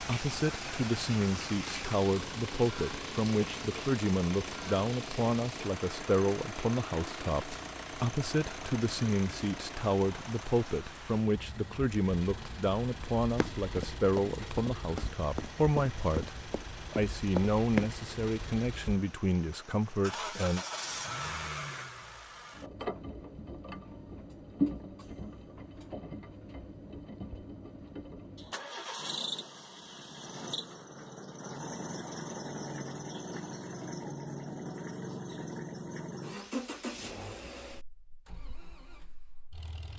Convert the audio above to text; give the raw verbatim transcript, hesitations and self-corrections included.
Opposite to the singing seats towered the pulpit, from which the clergyman looked down upon us like a sparrow upon the housetop. Opposite to the singing seats towered the pulpit, from which the clergyman looked down upon us like a sparrow upon the housetop. For my part, I see no necessary connection between discomfort and...